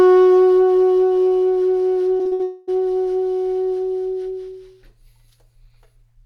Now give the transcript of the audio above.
(no speech)